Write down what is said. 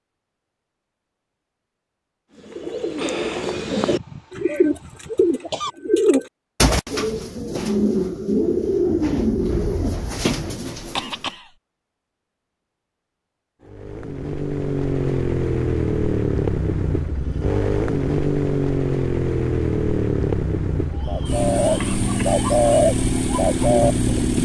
(no speech)